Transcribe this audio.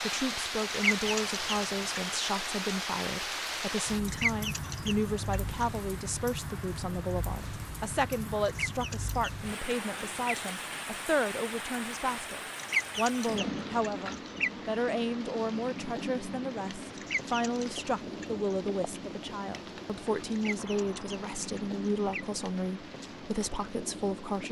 The troops broke in the doors of houses whence shots had been fired. At the same time, maneuvers by the cavalry dispersed the groups on the boulevard. A second bullet struck a spark from the pavement beside him. A third overturned his basket. One bullet, however, better aimed or more treacherous than the rest, finally struck the will-o'-the-wisp of a child. 14 years of age was arrested in the Rue de la Cossonnerie with his pockets full of cartridges.